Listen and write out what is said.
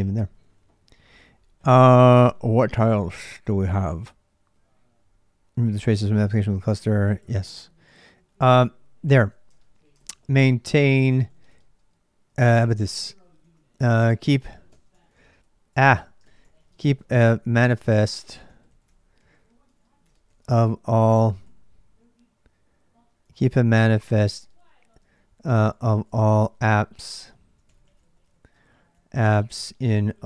even there. What tiles do we have? Remove the traces from the application of the cluster. Yes. There. Maintain. How about this? Keep a manifest of all. Keep a manifest of all apps in